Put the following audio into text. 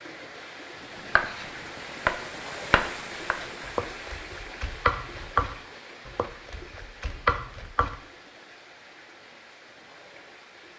(no speech)